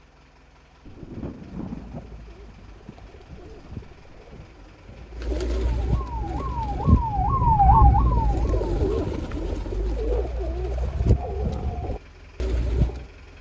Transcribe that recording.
(no speech)